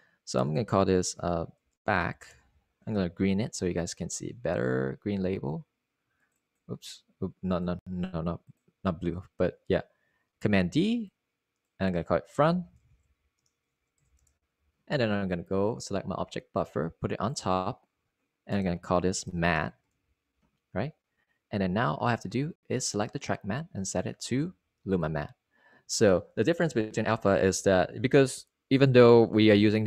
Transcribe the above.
So I'm going to call this back. I'm going to green it so you guys can see better. Green label. Oops. No, not blue, but yeah. Command D, and I'm going to call it front. And then I'm going to go select my object buffer, put it on top, and I'm going to call this mat, right? And then now all I have to do is select the track mat and set it to Luma mat. So the difference between alpha is that because even though we are using